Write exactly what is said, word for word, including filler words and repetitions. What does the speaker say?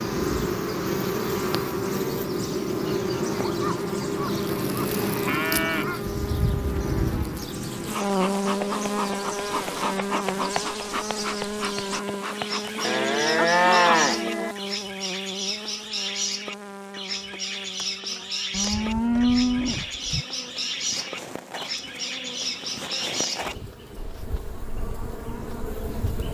(no speech)